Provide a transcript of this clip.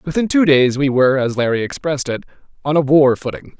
Within 2 days we were, as Larry expressed it, on a war footing.